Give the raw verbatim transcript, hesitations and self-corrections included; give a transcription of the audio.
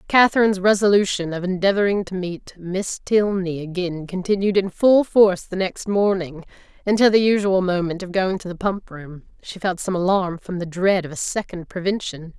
Catherine's resolution of endeavouring to meet Miss Tilney again continued in full force the next morning, until the usual moment of going to the pump room. She felt some alarm from the dread of a second prevention.